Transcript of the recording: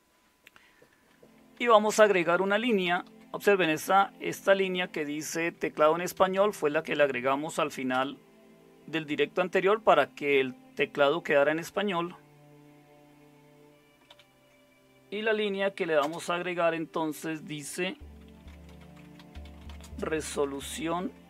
Y vamos a agregar una línea. Observen esta línea que dice teclado en español fue la que le agregamos al final del directo anterior para que el teclado quedara en español. Y la línea que le vamos a agregar entonces dice resolución